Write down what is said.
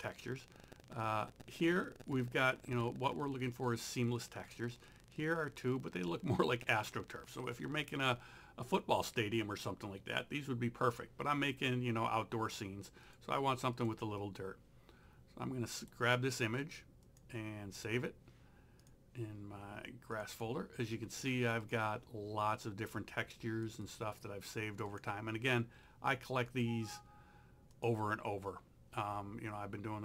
textures. Here we've got, what we're looking for is seamless textures. Here are two, but they look more like AstroTurf. So if you're making a football stadium or something like that, these would be perfect. But I'm making, outdoor scenes, so I want something with a little dirt. So I'm going to grab this image and save it in my grass folder. As you can see, I've got lots of different textures and stuff that I've saved over time. And again, I collect these over and over. I've been doing